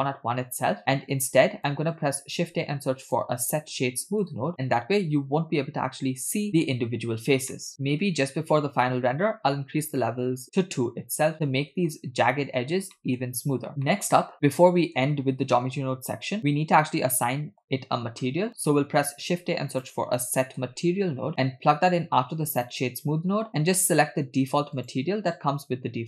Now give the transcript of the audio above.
at one itself, and instead I'm going to press Shift A and search for a set shade smooth node, and that way you won't be able to actually see the individual faces. Maybe just before the final render, I'll increase the levels to 2 itself to make these jagged edges even smoother. Next up, before we end with the geometry node section, we need to actually assign it a material. So we'll press Shift A and search for a set material node and plug that in after the set shade smooth node, and just select the default material that comes with the default